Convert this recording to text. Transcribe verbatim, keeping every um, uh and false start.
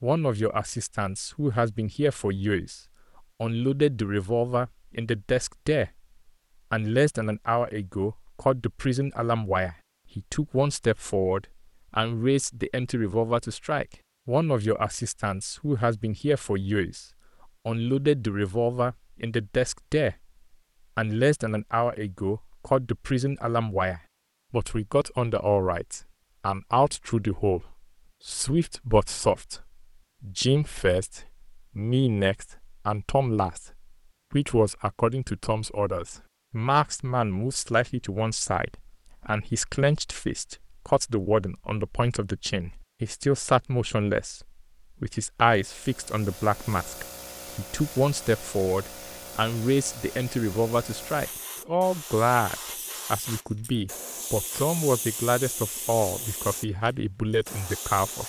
One of your assistants, who has been here for years, unloaded the revolver in the desk there, and less than an hour ago caught the prison alarm wire. He took one step forward and raised the empty revolver to strike. One of your assistants, who has been here for years, unloaded the revolver in the desk there, and less than an hour ago caught the prison alarm wire. But we got under all right, and out through the hole. Swift but soft. Jim first, me next, and Tom last, which was according to Tom's orders. Mark's man moved slightly to one side, and his clenched fist caught the warden on the point of the chin. He still sat motionless, with his eyes fixed on the black mask. He took one step forward and raised the empty revolver to strike. All glad as we could be, but Tom was the gladdest of all because he had a bullet in the calf of